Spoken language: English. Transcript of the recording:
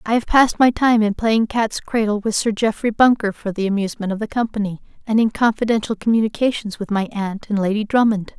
I have passed my time in playing cat's cradle with Sir Geoffrey Bunker for the amusement of the company, and in confidential communications with my aunt and Lady Drummond.